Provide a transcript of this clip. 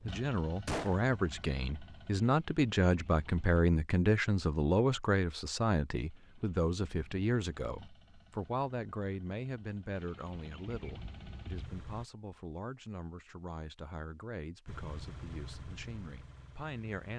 The general, or average gain, is not to be judged by comparing the conditions of the lowest grade of society with those of 50 years ago. For while that grade may have been bettered only a little, it has been possible for large numbers to rise to higher grades because of the use of machinery. Pioneer